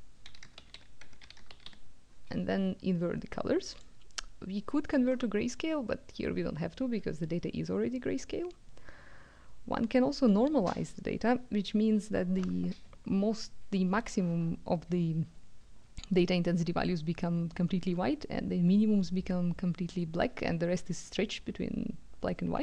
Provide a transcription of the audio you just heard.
and then invert the colors. We could convert to grayscale, but here we don't have to because the data is already grayscale. One can also normalize the data, which means that the maximum of the data intensity values become completely white and the minimums become completely black, and the rest is stretched between black and white.